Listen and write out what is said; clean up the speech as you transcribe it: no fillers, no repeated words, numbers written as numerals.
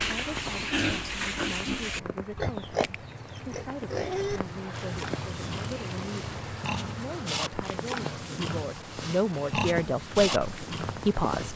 Private education is now treated as a cost. Society constantly introduces negative images. No more Patagonia, he roared. No more Tierra del Fuego. He paused.